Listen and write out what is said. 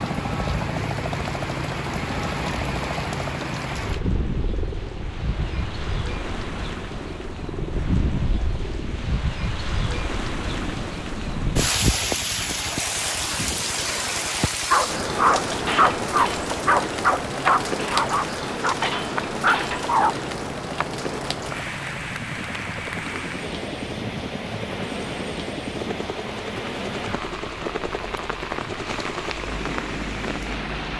(no speech)